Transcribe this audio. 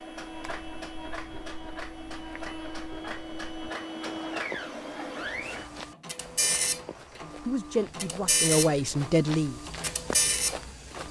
He was gently brushing away some dead leaves.